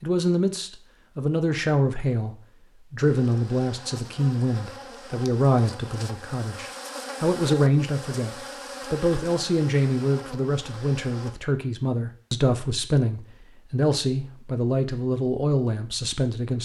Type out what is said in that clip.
It was in the midst of another shower of hail, driven on the blasts of a keen wind, that we arrived at the little cottage. How it was arranged, I forget, but both Elsie and Jamie lived for the rest of winter with Turkey's mother. Duff was spinning, and Elsie, by the light of a little oil lamp suspended against